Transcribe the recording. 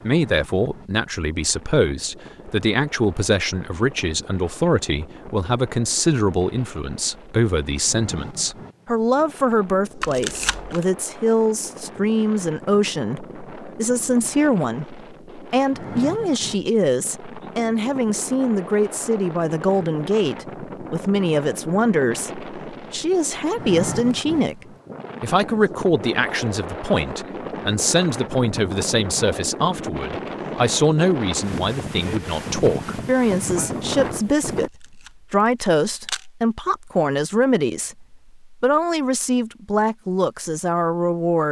may therefore naturally be supposed that the actual possession of riches and authority will have a considerable influence over these sentiments. Her love for her birthplace, with its hills, streams, and ocean, is a sincere one. And young as she is, and having seen the great city by the Golden Gate, with many of its wonders, she is happiest in Chinook. If I could record the actions of the point, and send the point over the same surface afterward, I saw no reason why the thing would not talk. Experiences ship's biscuit, dry toast, and popcorn as remedies, but only received black looks as our reward.